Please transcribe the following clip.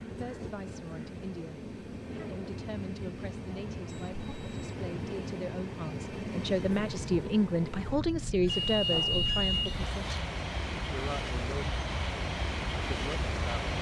First Viceroy of India. They were determined to impress the natives by a popular display dear to their own hearts and show the majesty of England by holding a series of durbars or triumphal processions.